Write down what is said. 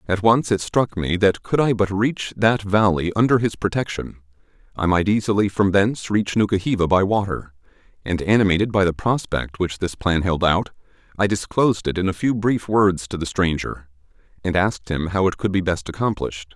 At once it struck me that could I but reach that valley under his protection, I might easily from thence reach Nukuhiva by water, and animated by the prospect which this plan held out, I disclosed it in a few brief words to the stranger, and asked him how it could be best accomplished.